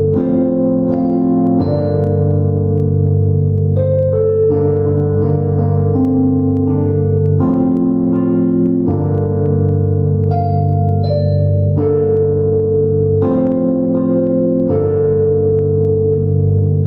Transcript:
(no speech)